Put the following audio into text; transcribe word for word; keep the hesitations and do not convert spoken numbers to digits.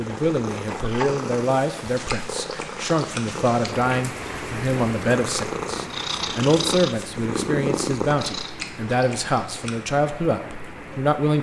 would willingly have revealed their lives for their prince, shrunk from the thought of dying with him on the bed of sickness. And old servants who had experienced his bounty and that of his house from their childhood up, were not willing